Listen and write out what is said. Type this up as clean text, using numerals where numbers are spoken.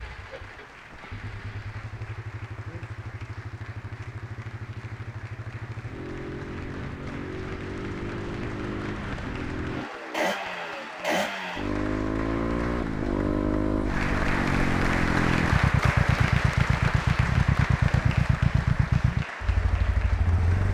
(no speech)